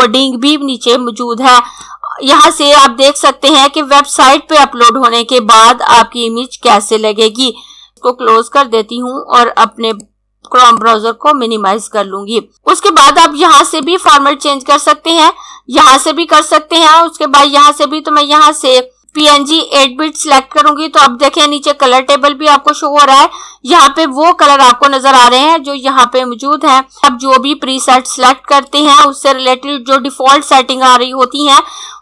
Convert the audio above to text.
Coding भी नीचे मौजूद है। यहाँ से आप देख सकते हैं कि वेबसाइट पे अपलोड होने के बाद आपकी इमेज कैसे लगेगी। इसको क्लोज कर देती हूँ और अपने क्रोम ब्राउजर को मिनिमाइज कर लूंगी। उसके बाद आप यहाँ से भी फॉर्मेट चेंज कर सकते हैं, यहाँ से भी कर सकते हैं। उसके बाद यहाँ से भी, तो मैं यहाँ से PNG 8-bit सिलेक्ट करूंगी तो अब देखें नीचे कलर टेबल भी आपको शो हो रहा है। यहाँ पे वो कलर आपको नजर आ रहे हैं जो यहाँ पे मौजूद है। आप जो भी प्रीसेट सिलेक्ट करते हैं उससे रिलेटेड जो डिफॉल्ट सेटिंग आ रही होती हैं